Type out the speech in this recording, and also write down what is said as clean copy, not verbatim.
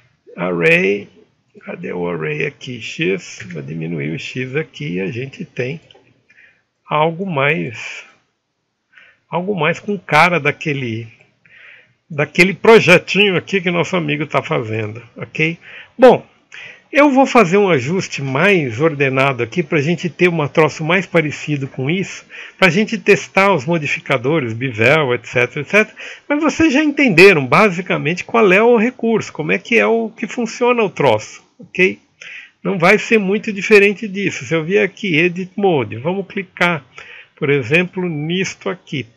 array, cadê o array aqui? X, vou diminuir o X aqui e a gente tem algo mais com cara daquele projetinho aqui que nosso amigo está fazendo, ok? Bom, eu vou fazer um ajuste mais ordenado aqui para a gente ter um troço mais parecido com isso, para a gente testar os modificadores, Bevel, etc, etc. Mas vocês já entenderam basicamente qual é o recurso, como é o que funciona o troço, ok? Não vai ser muito diferente disso. Se eu vier aqui, Edit Mode, vamos clicar, por exemplo, nisto aqui.